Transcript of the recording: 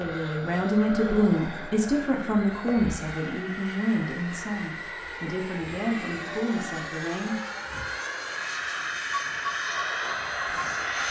The lily rounding into bloom is different from the coolness of an evening wind in summer, and different again from the coolness of the rain.